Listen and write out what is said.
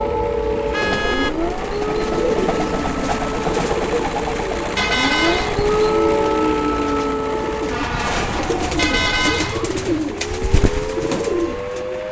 (no speech)